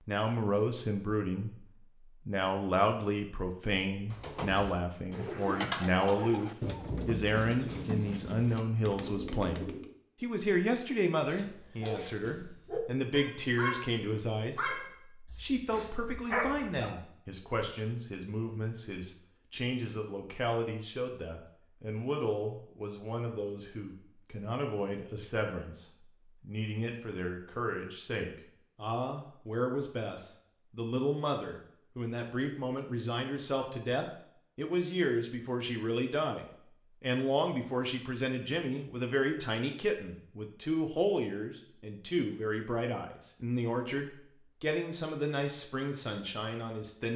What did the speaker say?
now morose and brooding, now loudly profane, now laughing, or now aloof, his errand in these unknown hills was plain. "He was here yesterday, Mother," he answered her, and the big tears came to his eyes. "She felt perfectly fine then." His questions, his movements, his changes of locality showed that. And Woodhull was one of those who cannot avoid a severance, needing it for their courage's sake. Ah, where was Bess, the little mother, who in that brief moment resigned herself to death? It was years before she really died, and long before she presented Jimmy with a very tiny kitten with 2 whole ears and 2 very bright eyes, in the orchard, getting some of the nice spring sunshine on his thin